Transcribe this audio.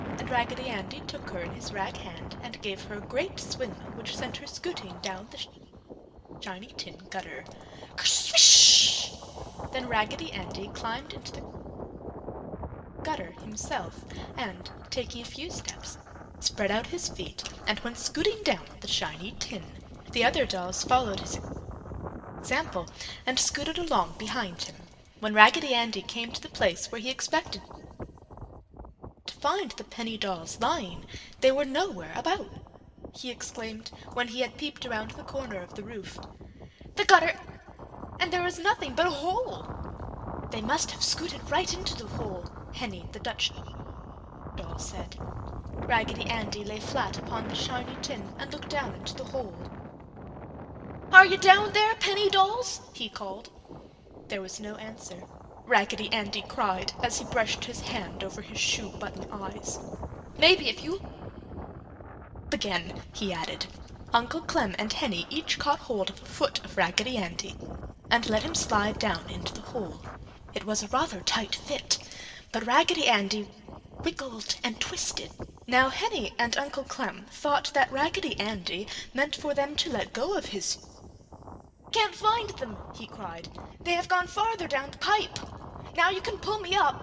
and Raggedy Andy took her in his rag hand and gave her a great swing which sent her scooting down the shiny tin gutter. Swish! Then Raggedy Andy climbed into the gutter himself and, taking a few steps, spread out his feet and went scooting down the shiny tin. The other dolls followed his example and scooted along behind him. When Raggedy Andy came to the place where he expected to find the penny dolls lying, they were nowhere about. He exclaimed when he had peeped around the corner of the roof. "The gutter! And there was nothing but a hole!" "They must have scooted right into the hole," Henny the Dutch doll said. Raggedy Andy lay flat upon the shiny tin and looked down into the hole. "Are you down there, penny dolls?" he called. There was no answer. Raggedy Andy cried as he brushed his hand over his shoe button eyes. "Maybe if you again," he added. Uncle Clem and Henny each caught hold of a foot of Raggedy Andy and let him slide down into the hole. It was a rather tight fit, but Raggedy Andy wiggled and twisted. Now Henny and Uncle Clem thought that Raggedy Andy meant for them to let go of his "Can't find them!" he cried. "They have gone farther down the pipe! Now you can pull me up!"